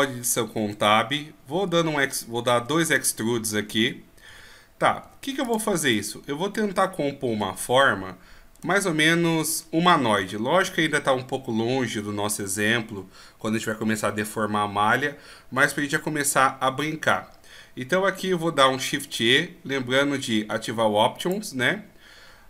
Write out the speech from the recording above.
edição com um tab, vou dar 2 extrudes aqui. Tá, o que eu vou fazer isso? Eu vou tentar compor uma forma mais ou menos humanoide. Lógico que ainda está um pouco longe do nosso exemplo, quando a gente vai começar a deformar a malha, mas para a gente já começar a brincar. Então aqui eu vou dar um Shift E, lembrando de ativar o Options, né?